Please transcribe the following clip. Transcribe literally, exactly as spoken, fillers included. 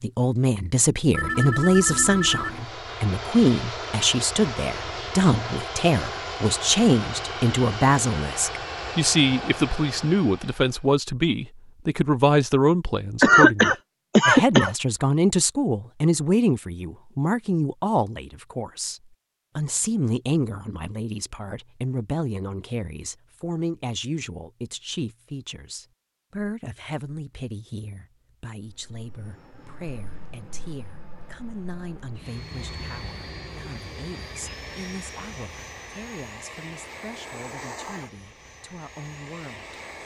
The old man disappeared in a blaze of sunshine, and the queen, as she stood there, dumb with terror, was changed into a basilisk. You see, if the police knew what the defense was to be, they could revise their own plans accordingly. The headmaster's gone into school and is waiting for you, marking you all late, of course. Unseemly anger on my lady's part and rebellion on Carrie's, forming, as usual, its chief features. Bird of heavenly pity here, by each labor, prayer, and tear, come a nine unvanquished power, come aid us in this hour, carry us from this threshold of eternity to our own world.